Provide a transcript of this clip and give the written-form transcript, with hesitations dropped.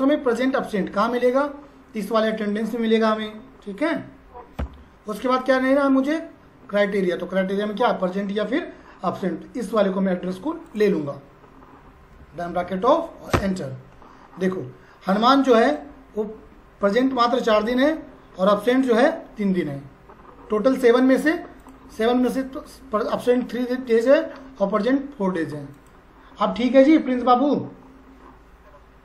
हमें present absent कहाँ मिलेगा, इस वाले अटेंडेंस में मिलेगा हमें, ठीक है। उसके बाद क्या लेना है मुझे, क्राइटेरिया। तो क्राइटेरिया में क्या, प्रेजेंट या फिर एब्सेंट, इस वाले को मैं एड्रेस को ले लूंगा, डन ब्रैकेट ऑफ और एंटर। देखो हनुमान जो है वो प्रेजेंट मात्र 4 दिन है और एब्सेंट जो है 3 दिन है। टोटल 7 में से एब्सेंट 3 डेज है और प्रेजेंट 4 डेज है। अब ठीक है जी प्रिंस बाबू,